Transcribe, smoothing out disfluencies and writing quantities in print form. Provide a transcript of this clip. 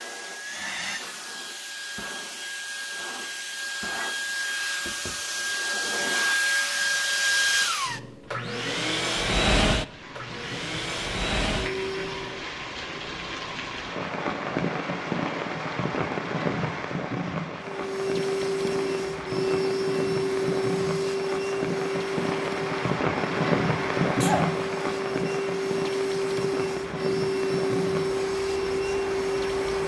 (no speech)